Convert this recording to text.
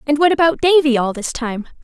And what about Davy all this time?